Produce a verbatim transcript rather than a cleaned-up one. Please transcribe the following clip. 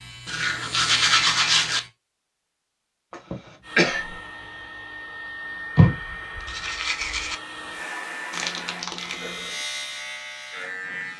(no speech)